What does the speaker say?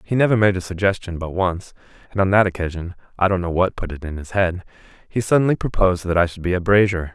He never made a suggestion but once, and on that occasion, I don't know what put it in his head, he suddenly proposed that I should be a brazier.